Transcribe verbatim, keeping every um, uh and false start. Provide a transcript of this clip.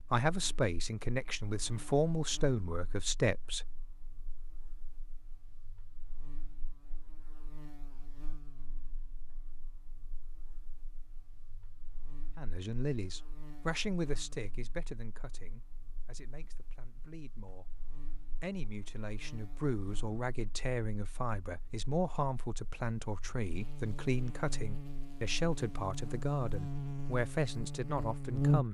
I have a space in connection with some formal stonework of steps. Cannas and lilies. Brushing with a stick is better than cutting, as it makes the plant bleed more. Any mutilation of bruise or ragged tearing of fibre is more harmful to plant or tree than clean cutting, a sheltered part of the garden, where pheasants did not often come.